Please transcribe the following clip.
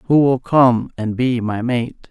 who will come and be my mate.